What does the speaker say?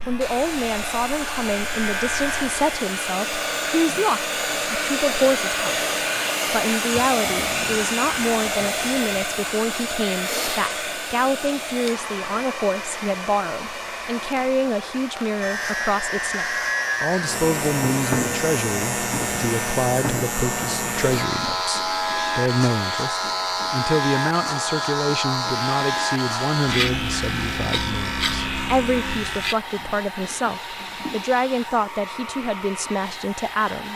When the old man saw them coming in the distance, he said to himself, "Here is luck, a troop of horses coming." But in reality, it was not more than a few minutes before he came back, galloping furiously on a horse he had borrowed, and carrying a huge mirror across its neck. All disposable means in the treasury to be applied to the purchase of treasury notes, bearing no interest, until the amount in circulation did not exceed 175 millions. Every piece reflected part of himself. The dragon thought that he too had been smashed into atoms.